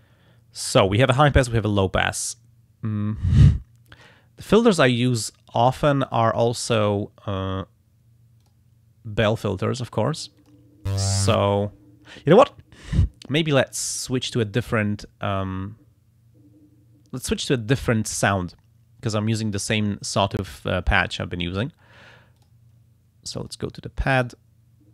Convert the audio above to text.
So we have a high pass, we have a low pass. The filters I use often are also Bell filters, of course. So, you know what? Maybe let's switch to a different sound, because I'm using the same sort of patch I've been using. So let's go to the pad.